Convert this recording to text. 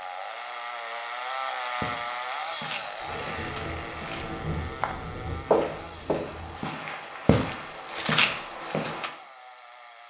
(no speech)